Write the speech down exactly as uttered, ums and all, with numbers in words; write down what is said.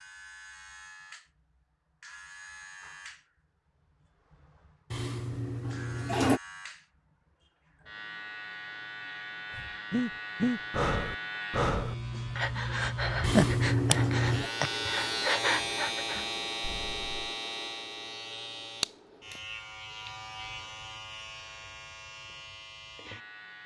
(no speech)